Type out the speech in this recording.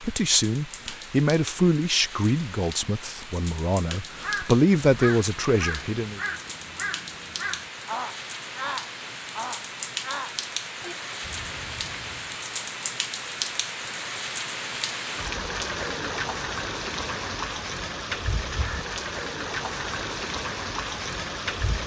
Pretty soon he made a foolish, greedy goldsmith, one Morano, believe that there was a treasure hidden in it.